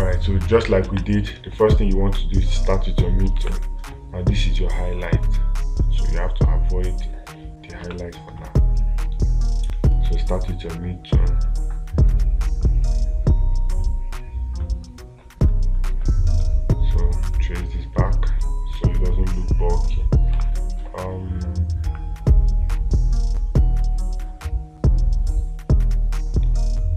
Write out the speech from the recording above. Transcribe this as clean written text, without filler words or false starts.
Alright, so just like we did, the first thing you want to do is start with your midtone. Now this is your highlight, so you have to avoid the highlight for now. So start with your midtone. So trace this back so it doesn't look bulky.